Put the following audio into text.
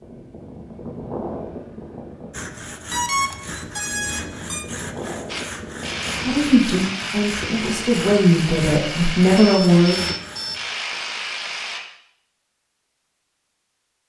What did you do? It was the way you did it. Never a word.